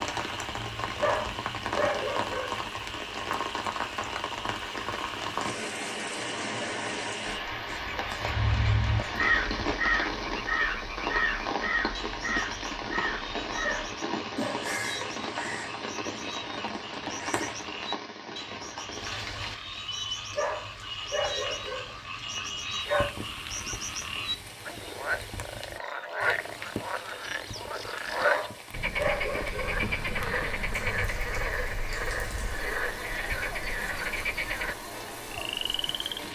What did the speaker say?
(no speech)